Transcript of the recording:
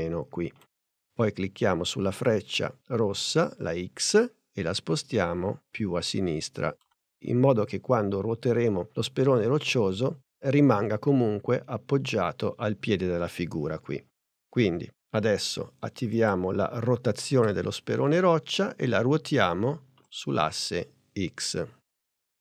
qui. Poi clicchiamo sulla freccia rossa, la X, e la spostiamo più a sinistra, in modo che quando ruoteremo lo sperone roccioso rimanga comunque appoggiato al piede della figura qui. Quindi adesso attiviamo la rotazione dello sperone roccia e la ruotiamo sull'asse X.